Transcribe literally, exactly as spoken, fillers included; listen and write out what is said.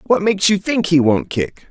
What makes you think he won't kick?